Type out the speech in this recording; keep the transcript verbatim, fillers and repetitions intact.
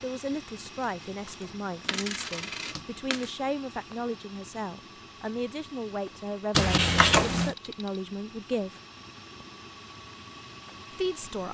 There was a little strife in Esther's mind for an instant, between the shame of acknowledging herself and the additional weight to her revelation which such acknowledgement would give. Feed store